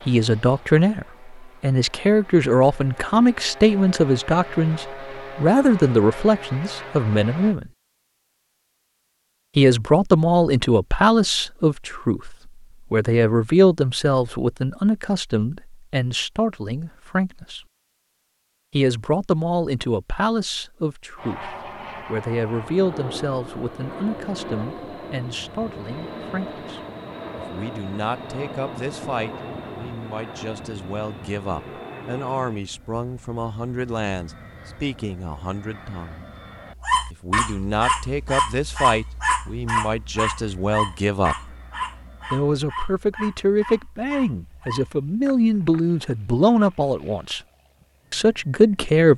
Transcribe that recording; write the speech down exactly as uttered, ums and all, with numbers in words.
He is a doctrinaire, and his characters are often comic statements of his doctrines rather than the reflections of men and women. He has brought them all into a palace of truth, where they have revealed themselves with an unaccustomed and startling frankness. He has brought them all into a palace of truth, where they have revealed themselves with an unaccustomed and startling frankness. If we do not take up this fight, we might just as well give up. An army sprung from a hundred lands, speaking a hundred tongues. If we do not take up this fight, we might just as well give up. There was a perfectly terrific bang, as if a million balloons had blown up all at once. Such good care of